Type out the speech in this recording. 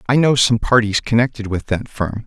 I know some parties connected with that firm.